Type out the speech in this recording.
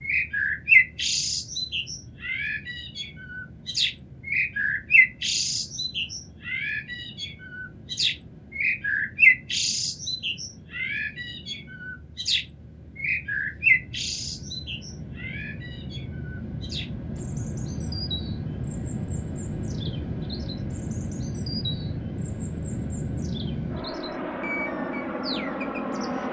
(no speech)